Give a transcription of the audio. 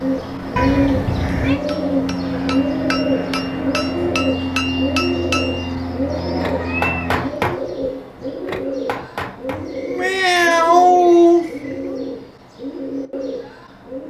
(no speech)